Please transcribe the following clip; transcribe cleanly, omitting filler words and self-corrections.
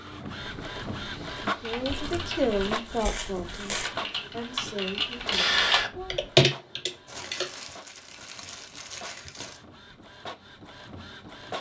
Go to the kiln, thought Vulcan, and so he did.